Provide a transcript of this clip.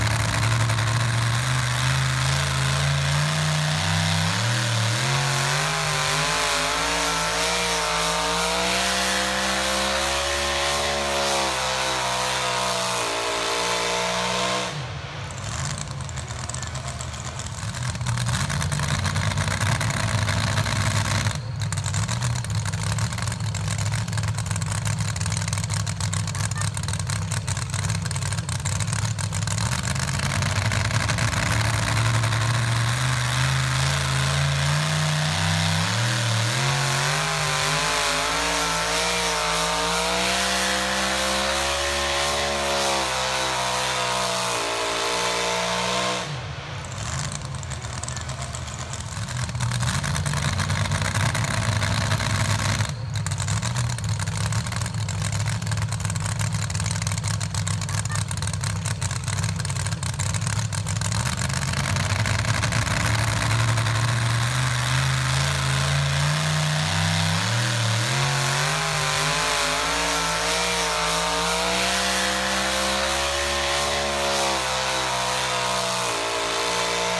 (no speech)